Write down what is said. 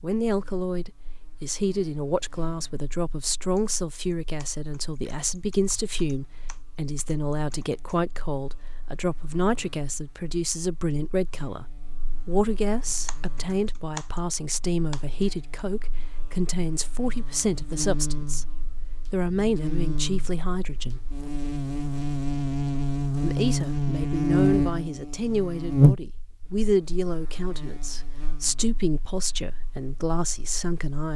When the alkaloid is heated in a watch glass with a drop of strong sulfuric acid until the acid begins to fume and is then allowed to get quite cold, a drop of nitric acid produces a brilliant red colour. Water gas, obtained by passing steam over heated coke, contains 40% of the substance, the remainder being chiefly hydrogen. The eater may be known by his attenuated body, withered yellow countenance, stooping posture and glassy sunken eyes.